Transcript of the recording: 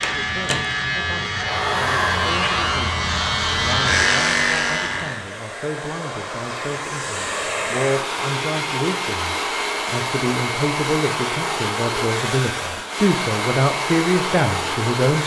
So blinded by self-interest or unjust wisdom as to be incapable of detecting their plausibility, do so without serious damage to his own